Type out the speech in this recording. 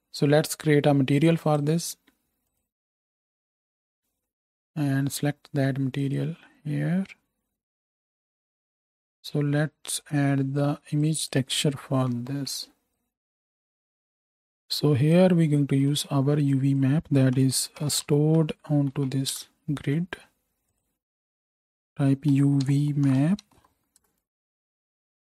So let's create a material for this and select that material here. So let's add the image texture for this. So here we're going to use our UV map that is stored onto this grid. Type UV map